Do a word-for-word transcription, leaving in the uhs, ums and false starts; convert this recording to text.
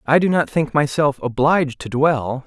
I do not think myself obliged to dwell,